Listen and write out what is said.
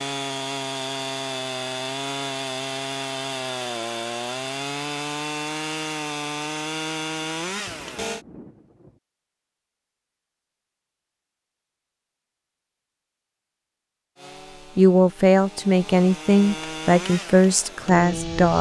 You will fail to make anything like a first-class dog.